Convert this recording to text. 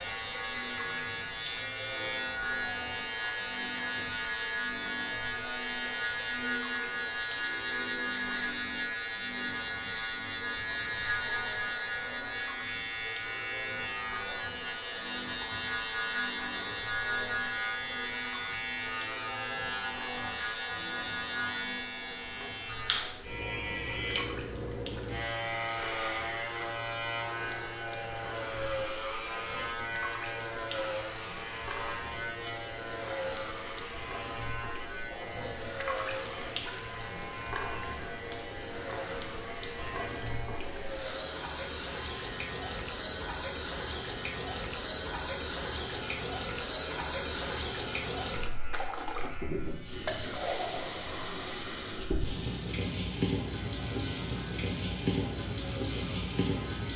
(no speech)